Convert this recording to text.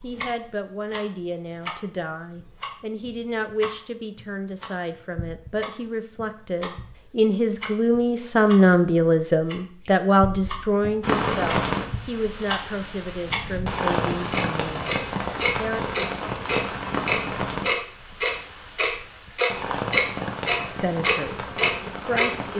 He had but one idea now, to die, and he did not wish to be turned aside from it, but he reflected, in his gloomy somnambulism, that while destroying himself, he was not prohibited from saving someone. Senators. Christ